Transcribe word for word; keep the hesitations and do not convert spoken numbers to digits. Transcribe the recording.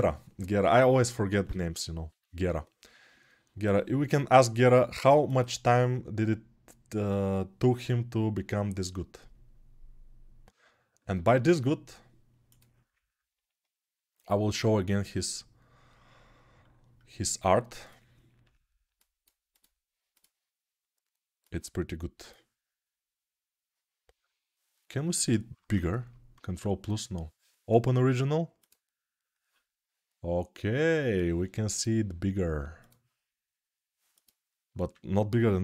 Gera. Gera. I always forget names, you know. Gera. Gera. We can ask Gera how much time did it uh, took him to become this good. And by this good, I will show again his his art. It's pretty good. Can we see it bigger? Control plus, no. Open original. Okay, we can see it bigger. But not bigger than